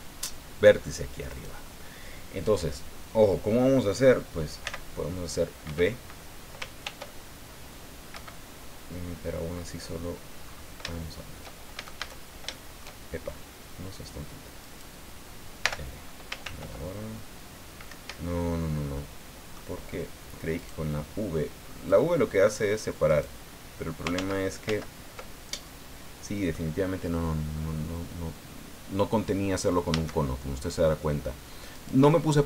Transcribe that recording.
vértice aquí arriba. Entonces, ojo, ¿cómo vamos a hacer? Pues podemos hacer V, pero aún así solo vamos a ver. Epa, no seas tontito. Ahora no, porque creí que con la V lo que hace es separar, pero el problema es que sí, definitivamente no contenía hacerlo con un cono, como usted se dará cuenta. No me puse